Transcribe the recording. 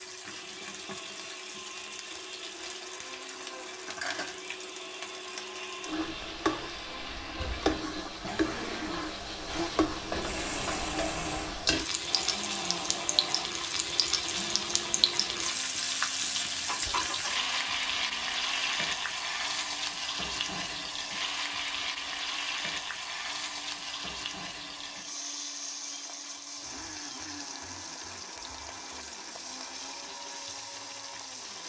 (no speech)